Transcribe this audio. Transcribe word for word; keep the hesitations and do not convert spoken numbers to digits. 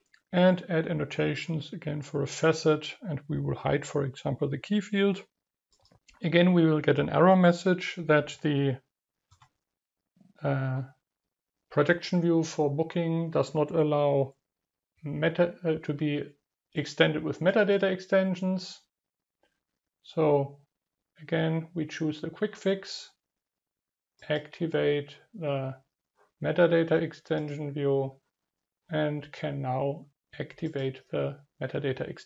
and add annotations again for a facet, and we will hide, for example, the key field. Again, we will get an error message that the uh, projection view for booking does not allow meta uh, to be extended with metadata extensions. So again, we choose the quick fix, activate the metadata extension view, and can now activate the metadata extension.